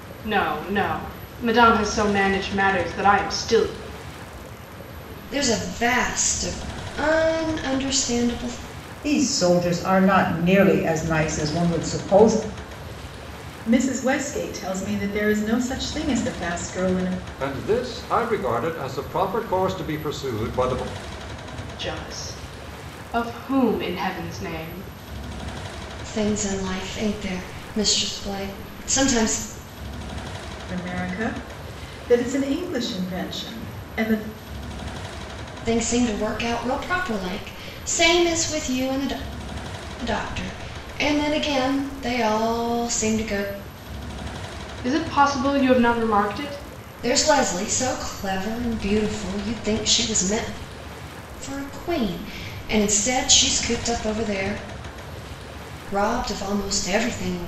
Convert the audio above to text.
No, no. Madame has so managed matters that I am still here. There's a vast of ununderstandable... These soldiers are not nearly as nice as one would suppose. Mrs. Westgate tells me that there is no such thing as the fast girl in a... And this I regard it as the proper course to be pursued by the... Jealous. Of whom, in heaven's name? Things in life, ain't there, Mistress Blythe? Sometimes... America? That it's an English invention, and the... Things seem to work out real proper-like. Same as with you and the doctor. And then again, they all seem to go... Is it possible you have not remarked it? There's Leslie, so clever and beautiful, you'd think she was meant for a queen. And instead, she's cooped up over there, robbed of almost everything